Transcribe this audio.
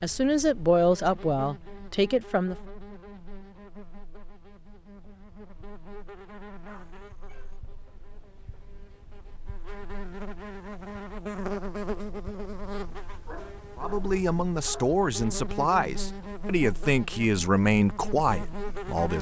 As soon as it boils up well, take it from the probably among the stores and supplies. Why do you think he has remained quiet all this